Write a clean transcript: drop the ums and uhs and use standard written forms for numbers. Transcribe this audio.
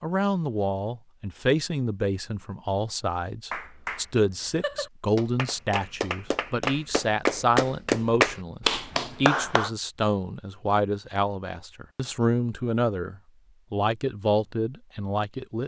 Around the wall and facing the basin from all sides stood 6 golden statues, but each sat silent and motionless. Each was a stone as white as alabaster. This room to another, like it vaulted and like it lit